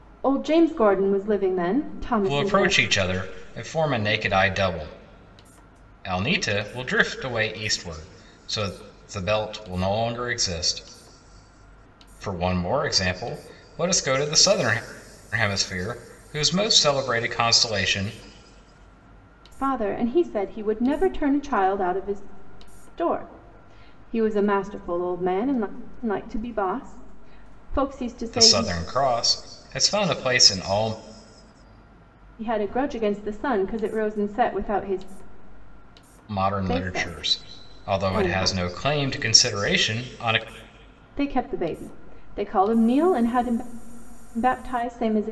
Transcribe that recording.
Old James Gordon was living then. Thomas will approach each other and form a naked eye double. Alnita will drift away eastward, so the belt will no longer exist. For one more example, let us go to the southern hemisphere, whose most celebrated constellation... Father, and he said he would never turn a child out of his door. He was a masterful old man and liked to be boss. Folks used to say... The Southern Cross has found a place in all... He had a grudge against the sun because it rose and set without his... modern literatures, although it has no claim to consideration on a... They kept the baby. They called him Neil and had him baptized same as